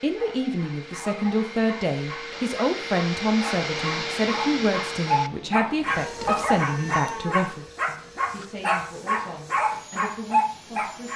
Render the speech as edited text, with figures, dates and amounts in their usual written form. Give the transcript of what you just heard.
In the evening of the second or third day, his old friend Tom Surbiton said a few words to him which had the effect of sending him back to Raffles. His savings were all gone, and of the once prosperous